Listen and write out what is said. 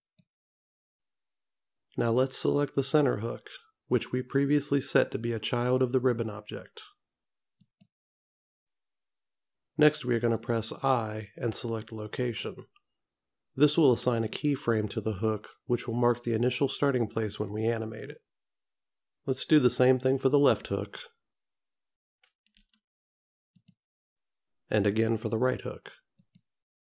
Now let's select the center hook, which we previously set to be a child of the ribbon object. Next we are going to press I and select Location. This will assign a keyframe to the hook, which will mark the initial starting place when we animate it. Let's do the same thing for the left hook, and again for the right hook.